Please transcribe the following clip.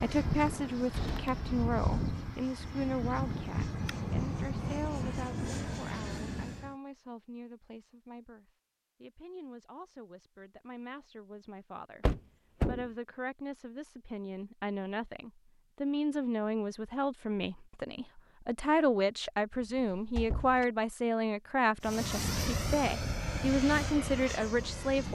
I took passage with Captain Rowe in the schooner Wildcat, and after a sail of about 24 hours, I found myself near the place of my birth. The opinion was also whispered that my master was my father, but of the correctness of this opinion I know nothing. The means of knowing was withheld from me, Anthony, a title which, I presume, he acquired by sailing a craft on the Chesapeake Bay. He was not considered a rich slave